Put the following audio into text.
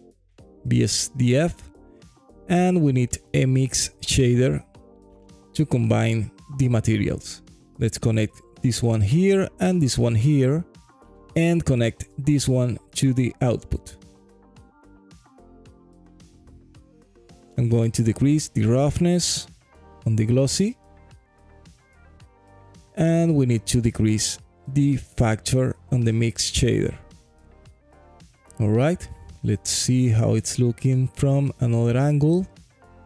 BSDF, and we need a mix shader to combine the materials. Let's connect this one here and this one here, and connect this one to the output. I'm going to decrease the roughness on the glossy, and we need to decrease the factor on the mix shader. All right, let's see how it's looking from another angle.